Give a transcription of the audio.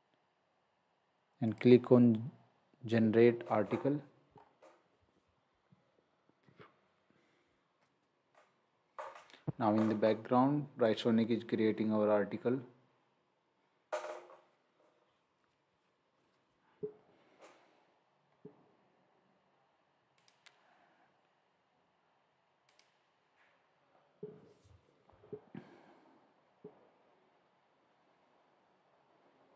and click on generate article. Now in the background, Writesonic is creating our article.